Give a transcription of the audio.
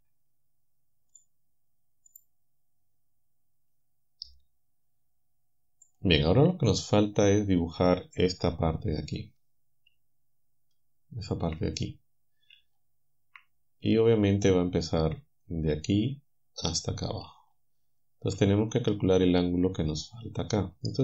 Bien, ahora lo que nos falta es dibujar esta parte de aquí. Esa parte de aquí. Y obviamente va a empezar de aquí hasta acá abajo. Entonces tenemos que calcular el ángulo que nos falta acá. Entonces